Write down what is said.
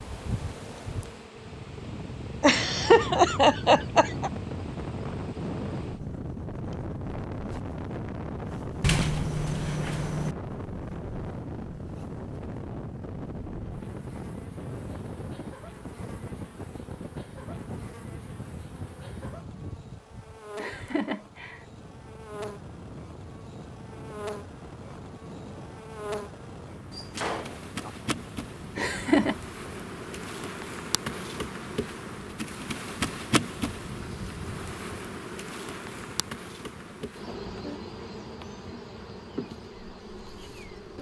(no speech)